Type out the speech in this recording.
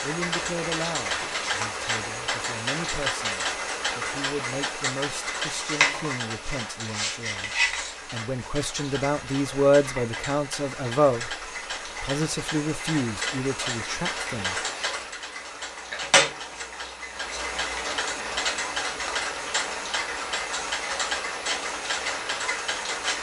William declared aloud at his table before many persons that he would make the most Christian king repent the outrage. And when questioned about these words by the Count of Avaux, positively refused either to retract them